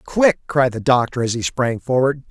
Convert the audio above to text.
"Quick!" cried the doctor as he sprang forward.